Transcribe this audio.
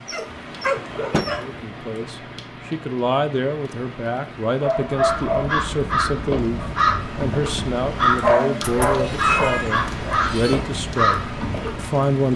Looking place. She could lie there with her back right up against the undersurface of the roof, and her snout on the very border of its shadow, ready to strike. Find one